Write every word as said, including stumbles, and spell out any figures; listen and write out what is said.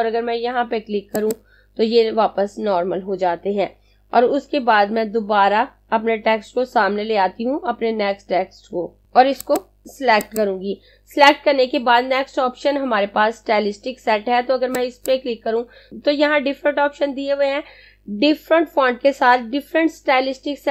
और अगर मैं यहाँ पे क्लिक करूं तो ये वापस नॉर्मल हो जाते हैं। और उसके बाद मैं दोबारा अपने टेक्स्ट को सामने ले आती हूँ, अपने नेक्स्ट टेक्स्ट को, और इसको सिलेक्ट करूंगी। सिलेक्ट करने के बाद नेक्स्ट ऑप्शन हमारे पास स्टाइलिस्टिक सेट है, तो अगर मैं इस पे क्लिक करूं तो यहाँ डिफरेंट ऑप्शन दिए हुए हैं। डिफरेंट फॉन्ट के साथ डिफरेंट स्टाइलिस्टिक